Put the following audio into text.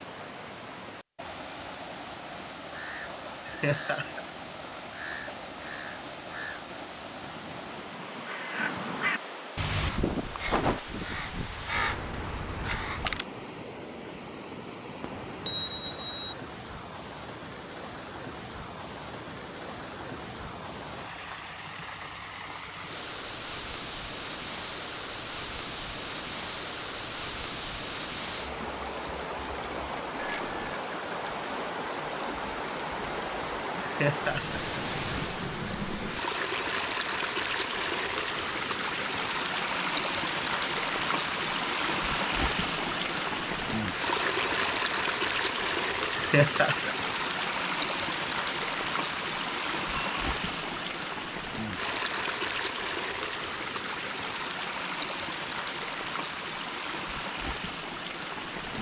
(no speech)